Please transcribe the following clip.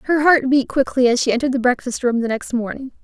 Her heart beat quickly as she entered the breakfast room the next morning.